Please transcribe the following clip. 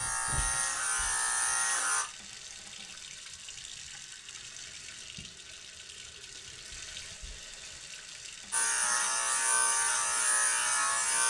(no speech)